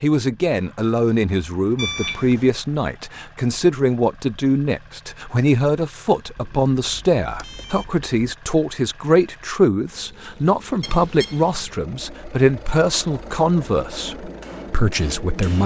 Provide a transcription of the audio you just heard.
He was again alone in his room of the previous night, considering what to do next, when he heard a foot upon the stair. Socrates taught his great truths, not from public rostrums, but in personal converse. Perches with their